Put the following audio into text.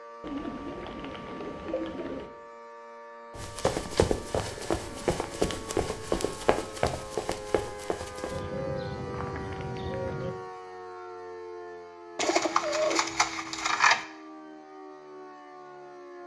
(no speech)